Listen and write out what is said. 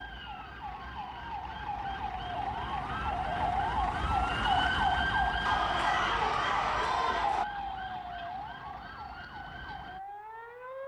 (no speech)